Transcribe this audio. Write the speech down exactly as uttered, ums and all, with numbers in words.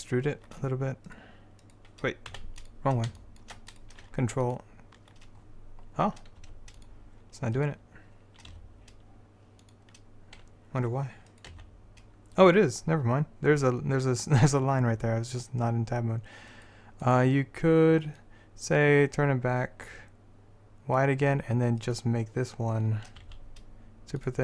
extrude it a little bit. Wait, wrong one. Control. Oh, it's not doing it. Wonder why. Oh, it is. Never mind. There's a there's a there's a line right there. I was just not in tab mode. Uh, you could say turn it back wide again, and then just make this one super thick.